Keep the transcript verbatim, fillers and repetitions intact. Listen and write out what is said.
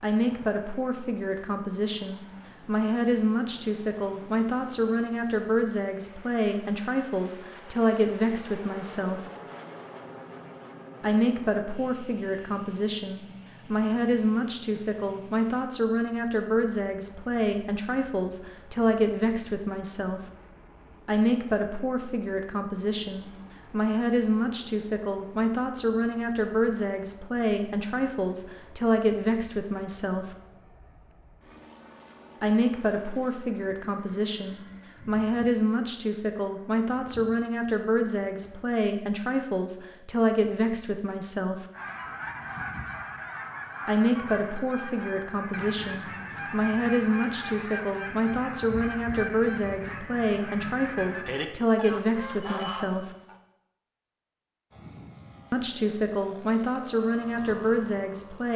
I make but a poor figure at composition. My head is much too fickle, my thoughts are running after birds' eggs, play, and trifles, till I get vexed with myself. I make but a poor figure at composition. My head is much too fickle, my thoughts are running after birds' eggs, play, and trifles, till I get vexed with myself. I make but a poor figure at composition. My head is much too fickle, my thoughts are running after birds' eggs, play, and trifles, till I get vexed with myself. I make but a poor figure at composition. My head is much too fickle, my thoughts are running after birds' eggs, play, and trifles, till I get vexed with myself. I make but a poor figure at composition. My head is much too fickle, my thoughts are running after birds' eggs, play, and trifles, till I get vexed with myself. Much too fickle, my thoughts are running after birds' eggs, play,